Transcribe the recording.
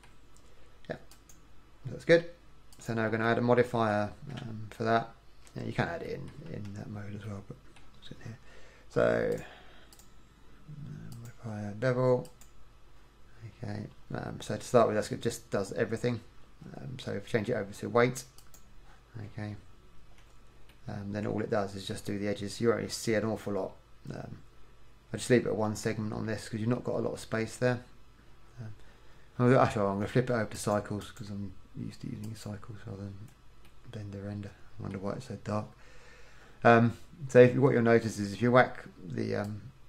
Yeah, that's good. So now we're going to add a modifier for that. Yeah, you can add it in that mode as well, but it's in here. So modifier bevel. Okay, so to start with, that's good, just does everything. So if we change it over to weight, okay, then all it does is just do the edges. You already see an awful lot. I just leave it at one segment on this because you've not got a lot of space there. Actually, I'm going to flip it over to cycles because I'm used to using cycles rather than blender render. I wonder why it's so dark. So what you'll notice is if you whack the